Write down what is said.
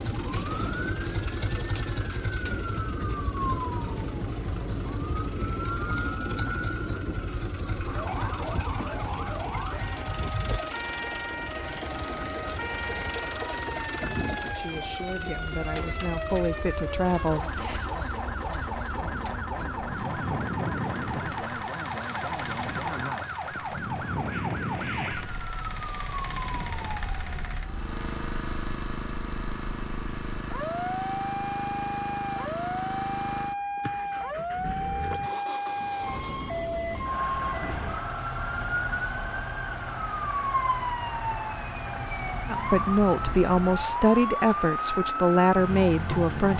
She assured him that I was now fully fit to travel. But note the almost studied efforts which the latter made to affront